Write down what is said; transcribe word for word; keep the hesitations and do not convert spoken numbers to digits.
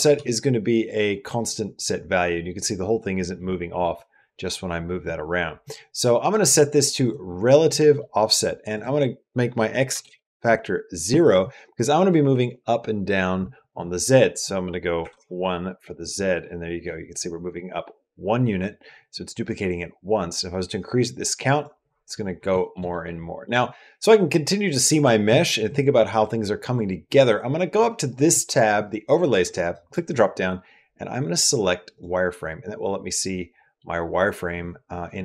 set is going to be a constant set value. And you can see the whole thing isn't moving off just when I move that around. So I'm going to set this to relative offset, and I'm going to make my X factor zero because I want to be moving up and down on the Z. So I'm going to go one for the Z, and there you go. You can see we're moving up one unit. So it's duplicating it once. If I was to increase this count, it's going to go more and more. Now, so I can continue to see my mesh and think about how things are coming together, I'm going to go up to this tab, the overlays tab, click the drop down, and I'm going to select wireframe, and that will let me see my wireframe uh, in